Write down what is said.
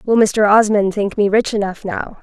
Will Mr. Osmond think me rich enough now?